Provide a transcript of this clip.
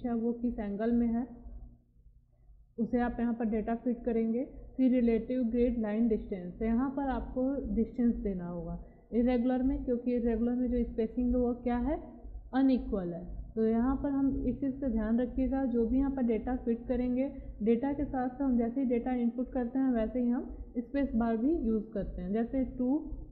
है वो किस एंगल में है, उसे आप यहाँ पर डेटा फिट करेंगे। फिर रिलेटिव ग्रिड लाइन डिस्टेंस, यहाँ पर आपको डिस्टेंस देना होगा इरेगुलर में, क्योंकि इरेगुलर में जो स्पेसिंग है वो क्या है, अनइक्वल है। तो यहाँ पर हम इस चीज़ का ध्यान रखिएगा, जो भी यहाँ पर डेटा फिट करेंगे, डेटा के साथ हम जैसे ही डेटा इनपुट करते हैं वैसे ही हम स्पेस बार भी यूज़ करते हैं। जैसे 2